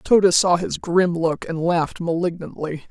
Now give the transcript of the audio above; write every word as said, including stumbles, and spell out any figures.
Toda saw his grim look and laughed malignantly.